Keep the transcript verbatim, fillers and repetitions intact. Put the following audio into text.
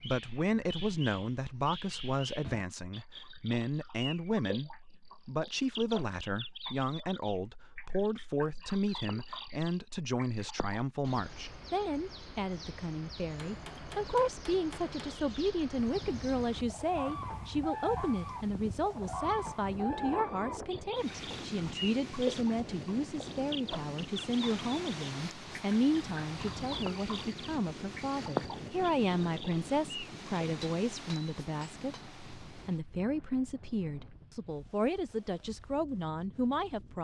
But when it was known that Bacchus was advancing, men and women, but chiefly the latter, young and old, poured forth to meet him and to join his triumphal march. Then, added the cunning fairy, of course, being such a disobedient and wicked girl as you say, she will open it, and the result will satisfy you to your heart's content. She entreated Percinet to use his fairy power to send you home again, and meantime to tell her what had become of her father. "Here I am, my princess," cried a voice from under the basket, and the fairy prince appeared. For it is the Duchess Grognon, whom I have promised